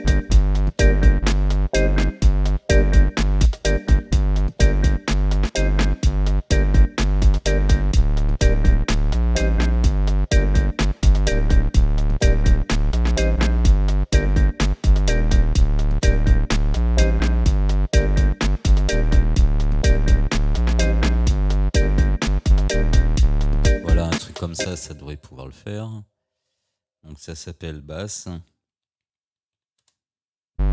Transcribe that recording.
Comme ça devrait pouvoir le faire. Donc ça s'appelle basse.